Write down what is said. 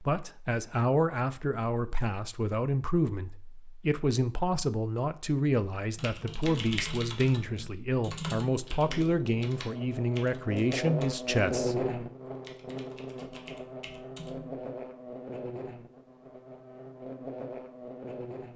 But as hour after hour passed without improvement, it was impossible not to realize that the poor beast was dangerously ill. Our most popular game for evening recreation is chess.